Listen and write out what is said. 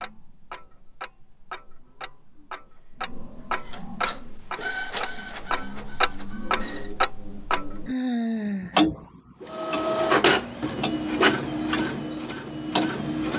(no speech)